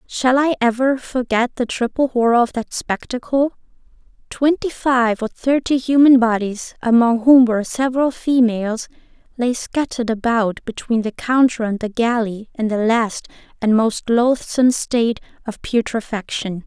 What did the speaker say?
Shall I ever forget the triple horror of that spectacle? 25 or 30 human bodies, among whom were several females, lay scattered about between the counter and the galley in the last and most loathsome state of putrefaction.